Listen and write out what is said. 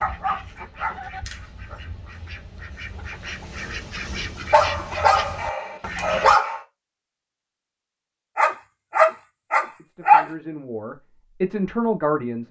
Its defenders in war, its internal guardians